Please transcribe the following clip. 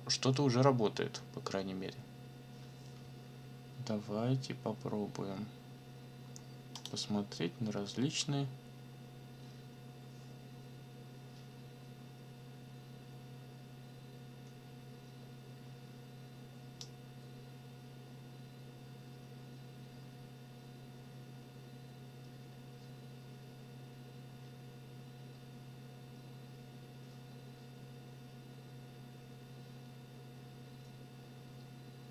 что-то уже работает, по крайней мере. Давайте попробуем посмотреть на различные